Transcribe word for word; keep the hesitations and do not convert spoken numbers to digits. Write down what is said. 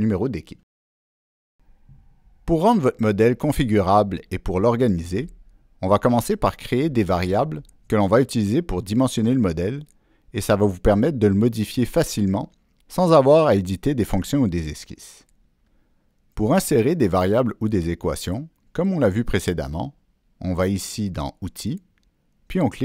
numéro d'équipe. Pour rendre votre modèle configurable et pour l'organiser, on va commencer par créer des variables que l'on va utiliser pour dimensionner le modèle et ça va vous permettre de le modifier facilement sans avoir à éditer des fonctions ou des esquisses. Pour insérer des variables ou des équations, comme on l'a vu précédemment, on va ici dans Outils, puis on clique